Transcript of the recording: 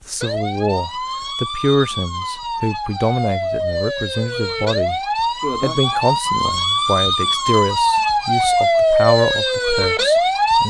the Civil War, the Puritans, who predominated in the representative body, had been constantly, by a dexterous use of the power of the purse,